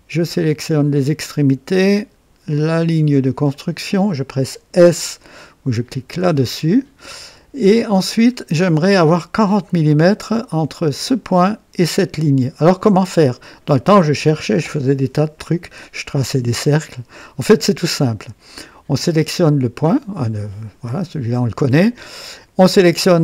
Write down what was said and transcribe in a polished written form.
Je sélectionne les extrémités, la ligne de construction, je presse S ou je clique là-dessus. Et ensuite, j'aimerais avoir 40 mm entre ce point et cette ligne. Alors comment faire? Dans le temps, je cherchais, je faisais des tas de trucs, je traçais des cercles. En fait, c'est tout simple. On sélectionne le point, voilà, celui-là on le connaît. On sélectionne